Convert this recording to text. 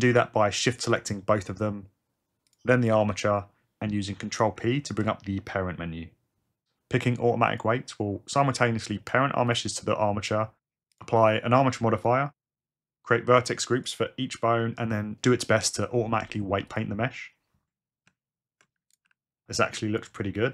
Do that by shift selecting both of them, then the armature, and using Control P to bring up the parent menu. Picking automatic weights will simultaneously parent our meshes to the armature, apply an armature modifier, create vertex groups for each bone, and then do its best to automatically weight paint the mesh. This actually looks pretty good.